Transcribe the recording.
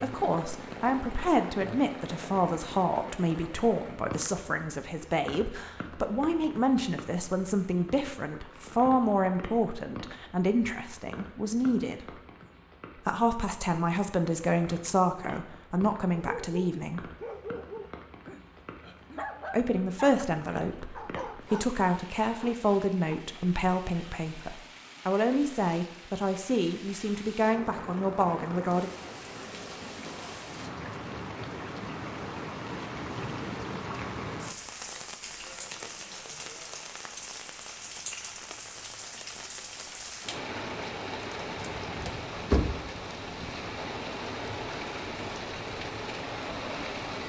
Of course, I am prepared to admit that a father's heart may be torn by the sufferings of his babe, but why make mention of this when something different, far more important and interesting, was needed? At 10:30, my husband is going to Tsarko and not coming back till evening. Opening the first envelope, he took out a carefully folded note on pale pink paper. I will only say that I see you seem to be going back on your bargain regarding...